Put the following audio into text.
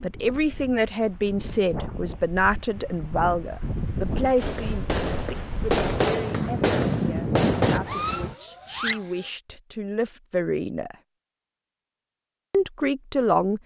but everything that had been said was benighted and vulgar. The place seemed thick with a very atmosphere out of which she wished to lift Verena. And creaked along